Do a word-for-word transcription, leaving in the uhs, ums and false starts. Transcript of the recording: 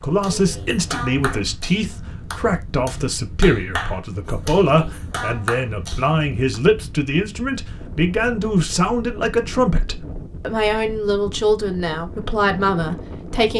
Colossus instantly, with his teeth, cracked off the superior part of the cupola, and then, applying his lips to the instrument, began to sound it like a trumpet. My own little children now, replied Mama, taking